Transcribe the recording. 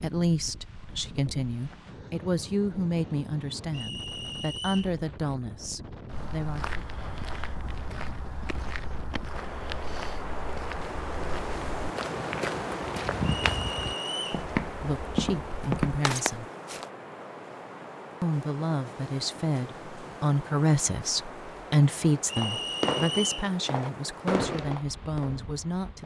At least, she continued, it was you who made me understand that under the dullness, there are... look cheap in comparison. The love that is fed on caresses and feeds them. But this passion that was closer than his bones was not to